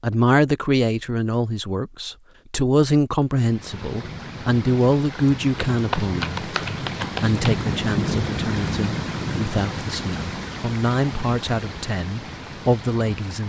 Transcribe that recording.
admire the Creator and all his works, to us incomprehensible, and do all the good you can upon earth, and take the chance of eternity without the snow. On 9 parts out of 10 of the ladies in